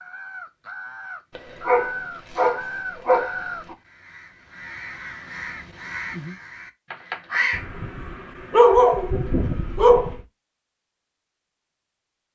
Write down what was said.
Mhm.